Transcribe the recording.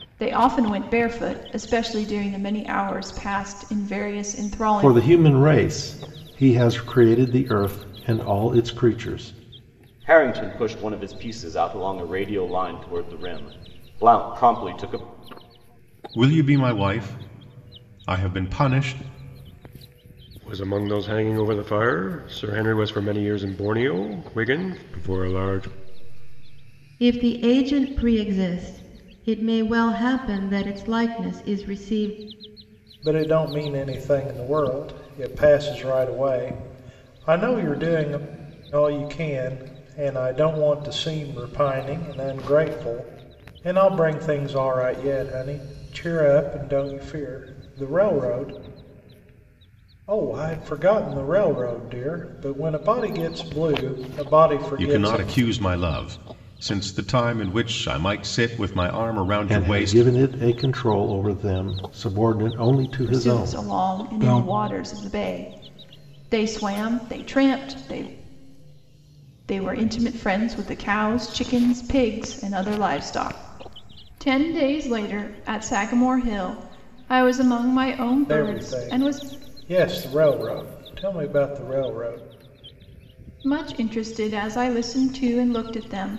They often went barefoot, especially during the many hours passed in various enthralling... For the human race, he has created the earth and all its creatures. Harrington pushed one of his pieces out along a radial line toward the rim. Blount promptly took a... Will you be my wife? I have been punished. Was among those hanging over the fire. Sir Henry was for many years in Borneo, Wigan, before a large... If the agent pre-exists, it may well happen that its likeness is received. But it don't mean anything in the world. It passes right away. I know you're doing all you can, and I don't want to seem repining and ungrateful. And I'll bring things all right yet, honey. Cheer up and don't you fear. The railroad... Oh, I had forgotten the railroad, dear. But when a body gets blue, a body forgets... You cannot accuse my love. Since the time in which I might sit with my arm around your waist... And has given it a control over them, subordinate only to his own. Along and in the waters of the bay. They swam, they tramped, they were intimate friends with the cows, chickens, pigs, and other livestock. 10 days later, at Sagamore Hill, I was among my own birds and was... Yes, the railroad. Tell me about the railroad. Much interested as I listened to and looked at them.